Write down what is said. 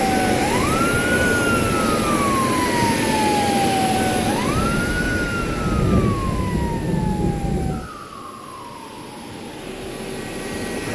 (no speech)